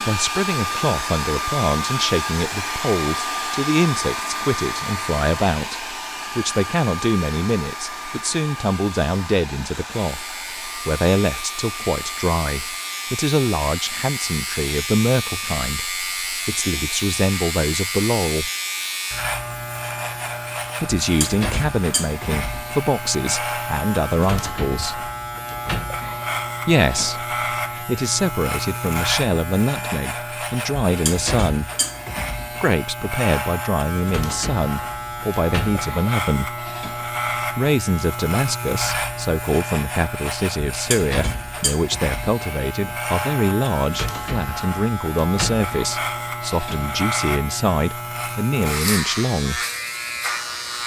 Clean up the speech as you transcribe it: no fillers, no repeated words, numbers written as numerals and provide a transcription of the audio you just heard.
by spreading a cloth under a plant and shaking it with poles till the insects quit it and fly about, which they cannot do many minutes, but soon tumble down dead into the cloth, where they are left till quite dry. It is a large, handsome tree of the myrtle kind. Its leaves resemble those of the laurel. It is used in cabinet making, for boxes and other articles. Yes, it is separated from the shell of the nutmeg and dried in the sun. Grapes prepared by drying them in the sun or by the heat of an oven. Raisins of Damascus, so called from the capital city of Syria, near which they are cultivated, are very large, flat and wrinkled on the surface, soft and juicy inside, and nearly an inch long.